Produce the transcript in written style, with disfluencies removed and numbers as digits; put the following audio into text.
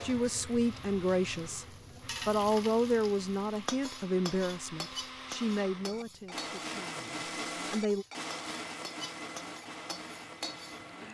She was sweet and gracious, but although there was not a hint of embarrassment, she made no attempt to change, and they